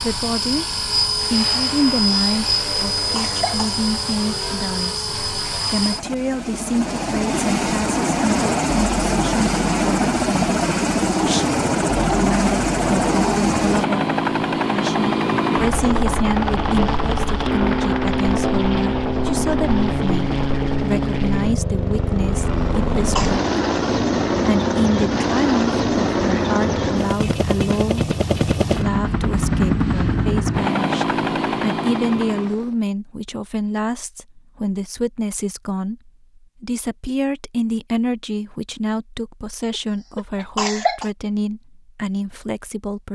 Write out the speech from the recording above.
The body, including the mind of each living thing, dies. The material disintegrates and passes into composition of other things. She landed in pressing his hand with impulsive energy against her neck. She saw the movement, recognized the weakness it displayed, and in the triumph of her heart allowed a low laugh to escape her. Face vanished, and even the allurement, which often lasts when the sweetness is gone, disappeared in the energy which now took possession of her whole threatening and inflexible person.